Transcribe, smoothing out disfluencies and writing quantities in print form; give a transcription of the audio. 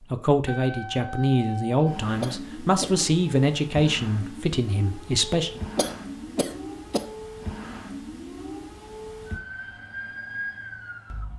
A cultivated Japanese of the old times must receive an education fitting him, especially.